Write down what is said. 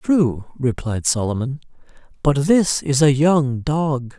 "True," replied Solomon, "but this is a young dog."